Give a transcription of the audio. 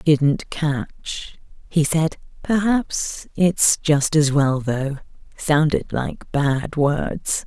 didn't catch, he said. Perhaps it's just as well, though. Sounded like bad words.